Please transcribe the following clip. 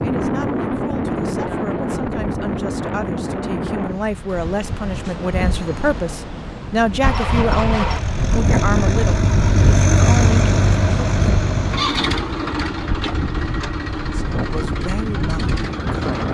It is not only cruel to the sufferer, but sometimes unjust to others to take human life where a less punishment would answer the purpose. Now, Jack, if you would only move your arm a little. It was very lovely.